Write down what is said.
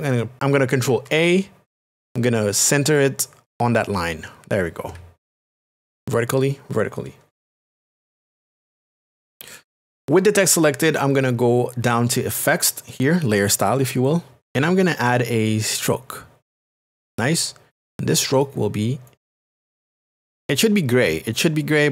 I'm going to control A. I'm going to center it on that line. There we go. Vertically. With the text selected, I'm going to go down to effects here, layer style, if you will. And I'm going to add a stroke. Nice. And this stroke will be, it should be gray.